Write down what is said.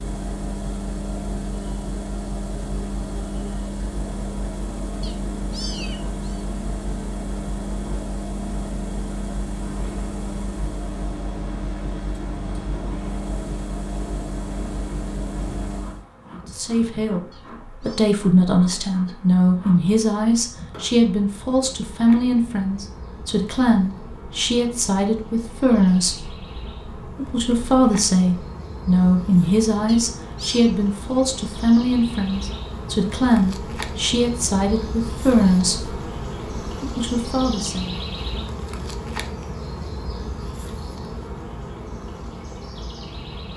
Save Hale. But Dave would not understand. No, in his eyes, she had been false to family and friends, to the clan. She had sided with Furness. What would her father say? No, in his eyes, she had been false to family and friends, to the clan. She had sided with Furness. What would her father say?